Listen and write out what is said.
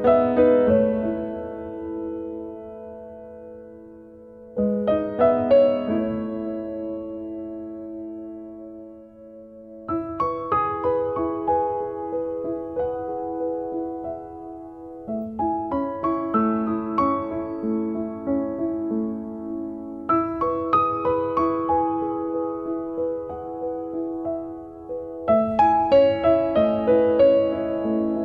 (no speech)